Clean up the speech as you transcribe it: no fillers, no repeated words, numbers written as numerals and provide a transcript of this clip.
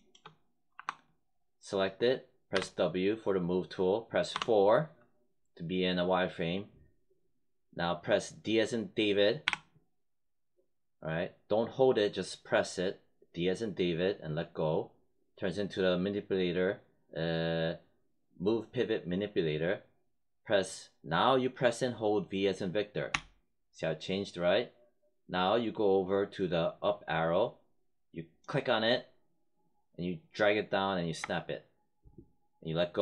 select it, press W for the move tool, press 4 to be in a wireframe. Now press D as in David. Alright, don't hold it, just press it, D as in David, and let go. Turns into the manipulator, move pivot manipulator. Now you press and hold V as in Victor. See how it changed, right? Now you go over to the up arrow, you click on it, and you drag it down and you snap it. And you let go.